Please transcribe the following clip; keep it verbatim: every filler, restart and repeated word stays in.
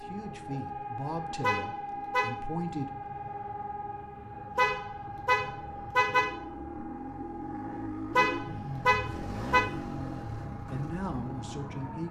Huge feet, bobtail, and pointed. And now a searching eagle.